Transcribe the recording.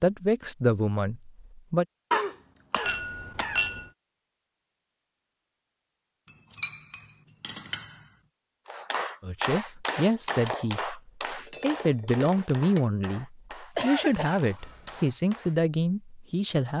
that vexed the woman. But kerchief? Yes, said he. If it belonged to me only, you should have it. He sinks it again, he shall have